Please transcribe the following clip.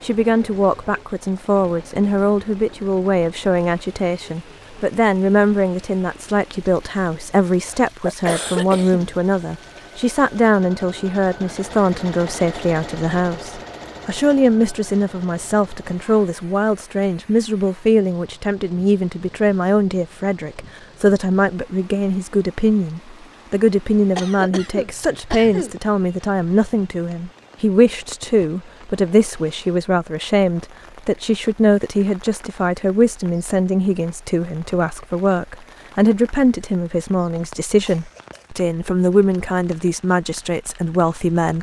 She began to walk backwards and forwards in her old habitual way of showing agitation, but then, remembering that in that slightly built house every step was heard from one room to another, she sat down until she heard Mrs. Thornton go safely out of the house. I surely am mistress enough of myself to control this wild, strange, miserable feeling which tempted me even to betray my own dear Frederick, so that I might but regain his good opinion, the good opinion of a man who takes such pains to tell me that I am nothing to him. He wished, too, but of this wish he was rather ashamed, that she should know that he had justified her wisdom in sending Higgins to him to ask for work, and had repented him of his morning's decision. From the womenkind of these magistrates and wealthy men,